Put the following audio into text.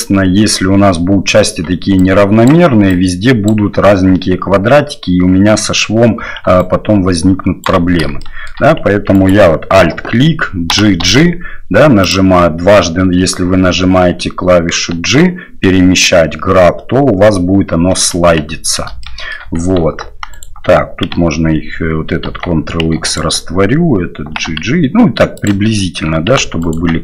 если у нас будут части такие неравномерные, везде будут разненькие квадратики, и у меня со швом потом возникнут проблемы. Да, поэтому я вот Alt-клик, GG, да, нажимаю дважды. Если вы нажимаете клавишу G, перемещать граб, то у вас будет оно слайдиться. Вот. Так, тут можно их, вот этот Ctrl-X растворю, этот GG, ну и так приблизительно, да, чтобы были